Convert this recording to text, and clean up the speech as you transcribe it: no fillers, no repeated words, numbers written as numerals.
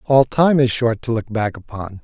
All time is short to look back upon.